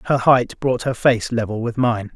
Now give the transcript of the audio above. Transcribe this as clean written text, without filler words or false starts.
Her height brought her face level with mine.